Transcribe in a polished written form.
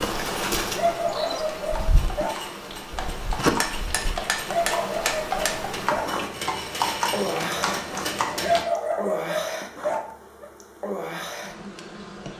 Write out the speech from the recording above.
(no speech)